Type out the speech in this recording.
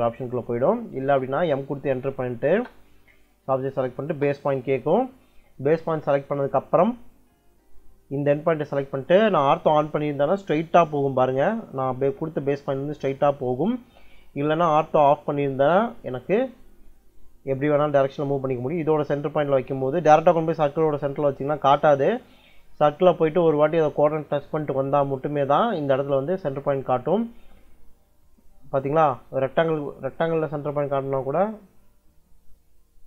ஆப்ஷனுக்குள்ளே போயிடும். இல்லை அப்படின்னா எம் கொடுத்து என்ட்ரு பண்ணிட்டு ஆப்ஜெக்ட் செலக்ட் பண்ணிட்டு பேஸ் பாயிண்ட் கேட்கும். பேஸ் பாயிண்ட் செலக்ட் பண்ணதுக்கப்புறம் இந்த எண்ட் பாயிண்ட்டை செலக்ட் பண்ணிட்டு நான் ஆர்த்தோ ஆன் பண்ணியிருந்தேன்னா ஸ்ட்ரைட்டாக போகும் பாருங்கள். நான் கொடுத்த பேஸ் பாயிண்ட் வந்து ஸ்ட்ரைட்டாக போகும். இல்லைனா ஆர்த்தோ ஆஃப் பண்ணியிருந்தேன்னா எனக்கு எப்படி வேணாலும் டேரெக்ஷனில் மூவ் பண்ணிக்க முடியும். இதோட சென்டர் பாயிண்டில் வைக்கும்போது டேரெக்டாக கொண்டு போய் சர்க்கிளோட சென்டரில் வச்சிங்கன்னா காட்டாது. சர்க்கிளில் போயிட்டு ஒரு வாட்டி அதை கோஆர்டினேட் டச் பண்ணிட்டு வந்தால் மட்டுமே தான் இந்த இடத்துல வந்து சென்டர் பாயிண்ட் காட்டும். பார்த்தீங்களா, ரெக்டாங்கிளில் சென்டர் பாயிண்ட் காட்டினா கூட